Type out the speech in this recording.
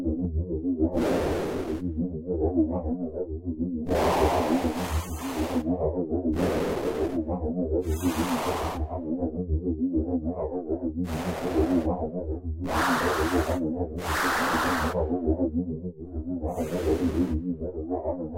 (no speech)